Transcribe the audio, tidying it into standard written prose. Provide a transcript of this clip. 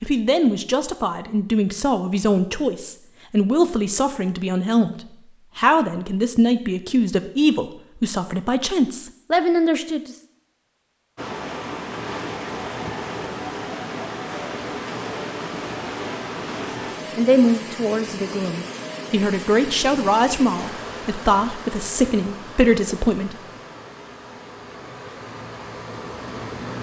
if he then was justified in doing so of his own choice, and wilfully suffering to be unhelmed, how then can this knight be accused of evil who suffered it by chance?" Levin understood this. And they moved towards the gloom. He heard a great shout rise from all, and thought with a sickening, bitter disappointment,